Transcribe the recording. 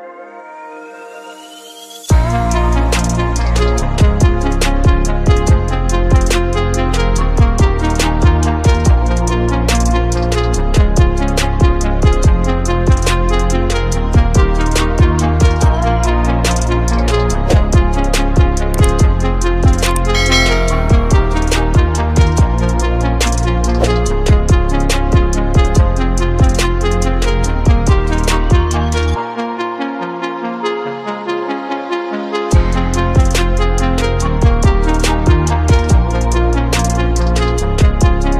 (no speech)